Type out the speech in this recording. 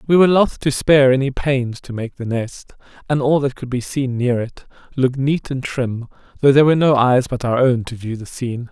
We were loth to spare any pains to make the nest, and all that could be seen near it looked neat and trim, though there were no eyes but our own to view the scene.